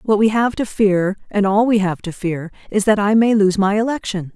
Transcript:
What we have to fear, and all we have to fear, is that I may lose my election.